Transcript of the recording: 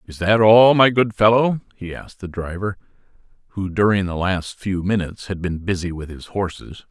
"Is that all, my good fellow?" he asked the driver, who during the last few minutes had been busy with his horses.